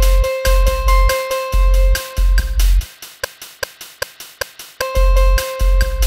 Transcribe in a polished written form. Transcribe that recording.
(no speech)